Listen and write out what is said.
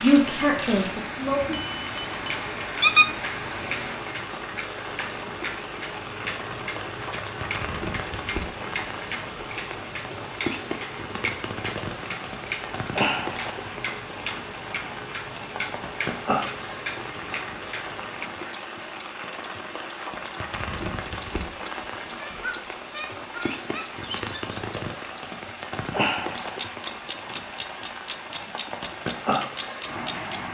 You can't change the smoke.